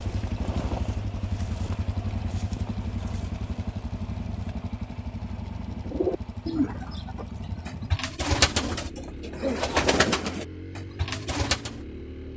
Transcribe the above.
(no speech)